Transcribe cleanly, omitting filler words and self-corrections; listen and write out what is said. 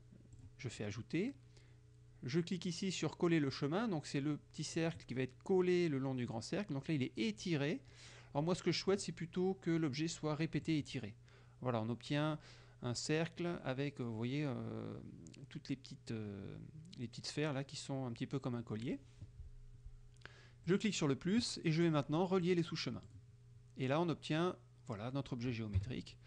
Je fais ajouter. Je clique ici sur coller le chemin, donc c'est le petit cercle qui va être collé le long du grand cercle. Donc là, il est étiré. Alors moi, ce que je souhaite, c'est plutôt que l'objet soit répété et étiré. Voilà, on obtient un cercle avec, vous voyez, toutes les petites sphères là qui sont un petit peu comme un collier. Je clique sur le plus et je vais maintenant relier les sous-chemins. Et là, on obtient, voilà, notre objet géométrique.